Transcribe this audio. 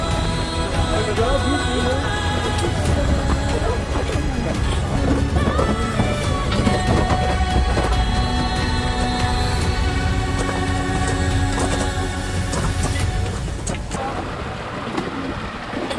(no speech)